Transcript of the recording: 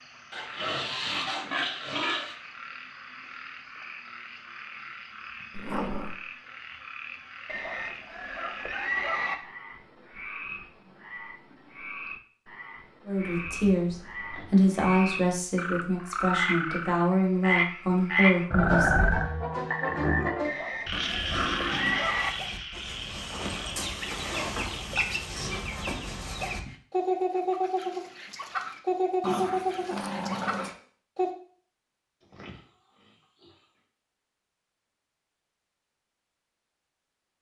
With tears, and his eyes rested with an expression of devouring love on her and Lucy.